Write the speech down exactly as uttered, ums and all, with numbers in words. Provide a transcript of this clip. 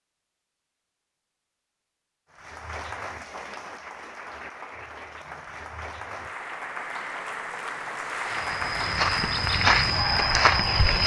(no speech)